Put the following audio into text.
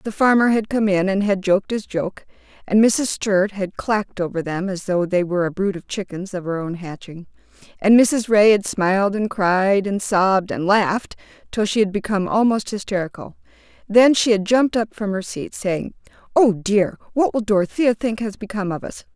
The farmer had come in and had joked his joke, and Mrs. Sturt had clacked over them as though they were a brood of chickens of her own hatching, and Mrs. Ray had smiled and cried and sobbed and laughed till she had become almost hysterical. Then she had jumped up from her seat, saying, "Oh, dear, what will Dorothea think has become of us?